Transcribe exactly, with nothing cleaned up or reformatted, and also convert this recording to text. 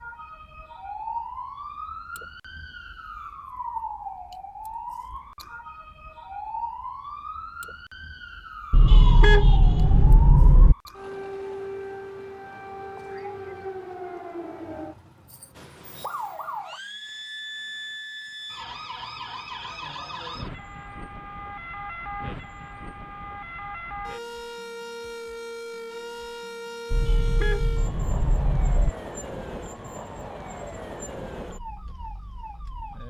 (no speech)